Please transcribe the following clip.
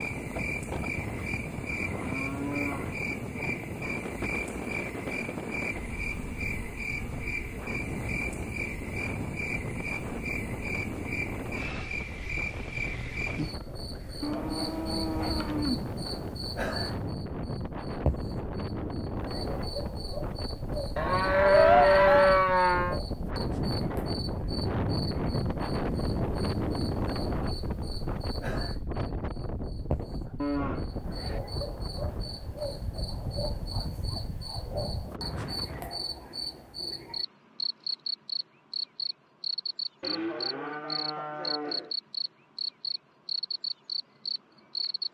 (no speech)